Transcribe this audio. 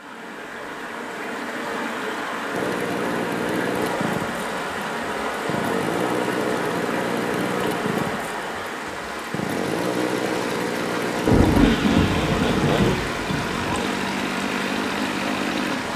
(no speech)